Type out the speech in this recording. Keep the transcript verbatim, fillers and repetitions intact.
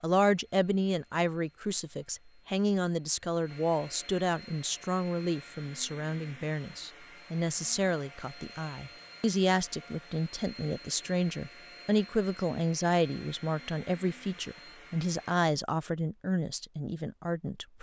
A large ebony and ivory crucifix hanging on the discolored wall stood out in strong relief from the surrounding bareness, and necessarily caught the eye. The ecclesiastic looked intently at the stranger. Unequivocal anxiety was marked on every feature, and his eyes offered an earnest and even ardent